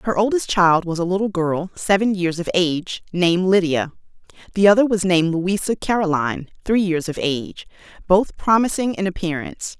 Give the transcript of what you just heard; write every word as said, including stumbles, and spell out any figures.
Her oldest child was a little girl, seven years of age, named Lydia. The other was named Louisa Caroline, three years of age, both promising in appearance.